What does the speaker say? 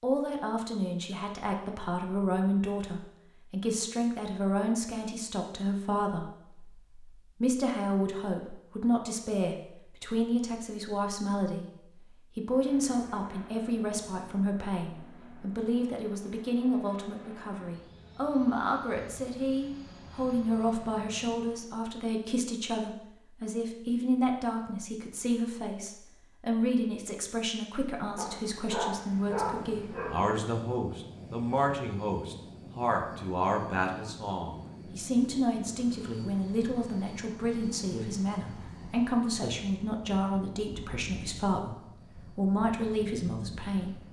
All that afternoon she had to act the part of a Roman daughter and give strength out of her own scanty stock to her father. Mr. Hale would hope, would not despair, between the attacks of his wife's malady. He buoyed himself up in every respite from her pain, and believed that it was the beginning of ultimate recovery. "Oh, Margaret," said he, holding her off by her shoulders after they had kissed each other, as if, even in that darkness, he could see her face, and read in its expression a quicker answer to his questions than words could give. "Ours the host, the marching host, hark to our battle song." He seemed to know instinctively when a little of the natural brilliancy of his manner and conversation would not jar on the deep depression of his father, or might relieve his mother's pain.